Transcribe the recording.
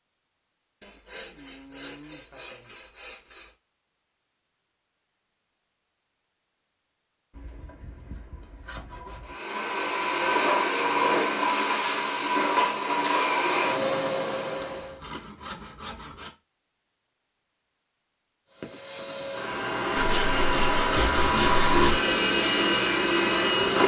(no speech)